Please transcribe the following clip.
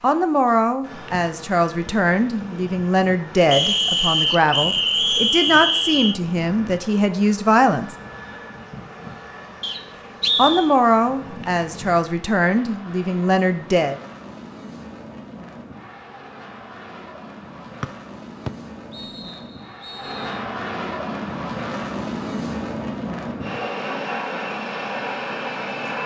On the morrow, as Charles returned, leaving Leonard dead upon the gravel, it did not seem to him that he had used violence. On the morrow, as Charles returned, leaving Leonard dead.